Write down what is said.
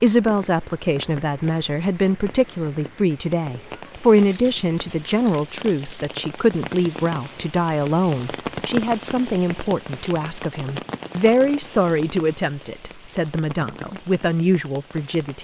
Isabel's application of that measure had been particularly free today, for in addition to the general truth that she couldn't leave Ralph to die alone, she had something important to ask of him. "Very sorry to attempt it," said the Madonna, with unusual frigidity.